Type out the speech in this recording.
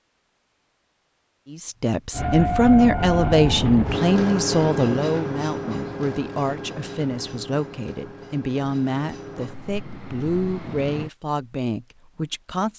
These steps, and from their elevation plainly saw the low mountain where the Arch of Phinis was located, and beyond that the thick blue-grey fog bank which constituted